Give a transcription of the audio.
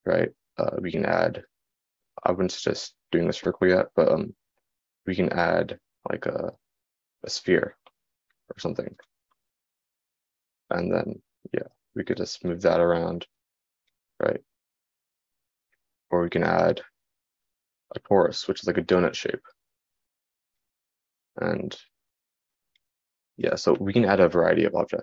right? We can add, I wouldn't suggest doing the circle yet, but we can add like a sphere or something. And then, yeah, we could just move that around, right? Or we can add a torus, which is like a donut shape. And yeah, so we can add a variety of objects.